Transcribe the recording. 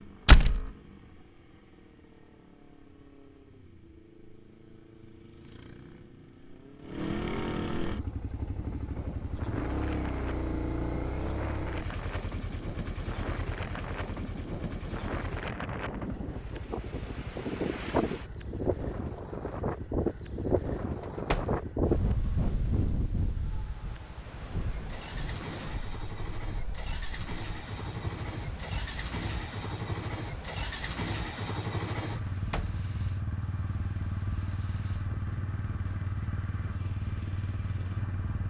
(no speech)